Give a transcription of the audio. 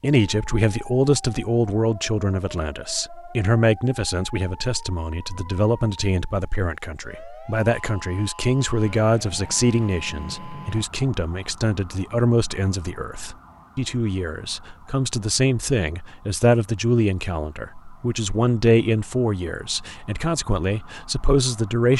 In Egypt, we have the oldest of the Old World children of Atlantis. In her magnificence, we have a testimony to the development attained by the parent country. By that country whose kings were the gods of succeeding nations, and whose kingdom extended to the uttermost ends of the earth. 52 years comes to the same thing as that of the Julian calendar, which is 1 day in 4 years, and consequently supposes the duration